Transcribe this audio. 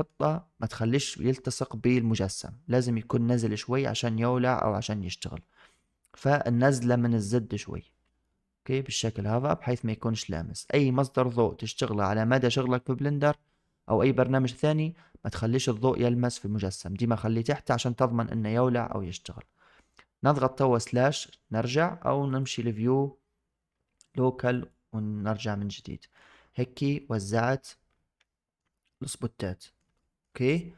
تحطها ما تخليش يلتصق بالمجسم، لازم يكون نزل شوي عشان يولع او عشان يشتغل. فالنزلة من الزد شوي اوكي بالشكل هذا بحيث ما يكونش لامس. اي مصدر ضوء تشتغله على مدى شغلك في بلندر او اي برنامج ثاني ما تخليش الضوء يلمس في المجسم، ديما خليه تحت عشان تضمن انه يولع او يشتغل. نضغط توا سلاش نرجع او نمشي لفيو لوكال ونرجع من جديد. هيك وزعت السبوتات اوكي.